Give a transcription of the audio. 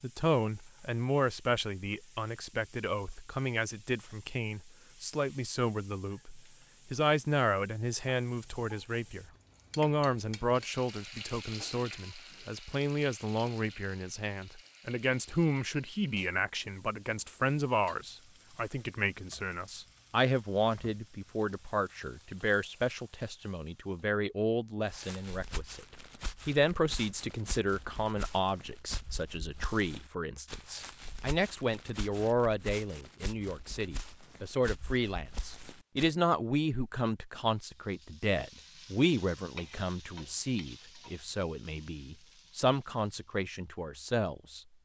The tone, and more especially the unexpected oath, coming as it did from Kane, slightly sobered the loop. His eyes narrowed and his hand moved toward his rapier. Long arms and broad shoulders betokened the swordsman, as plainly as the long rapier in his hand. "And against whom should he be in action but against friends of ours? I think it may concern us." I have wanted, before departure, to bear special testimony to a very old lesson and requisite. He then proceeds to consider common objects, such as a tree, for instance. I next went to the Aurora Daily in New York City, a sort of freelance. It is not we who come to consecrate the dead. We reverently come to receive, if so it may be, some consecration to ourselves.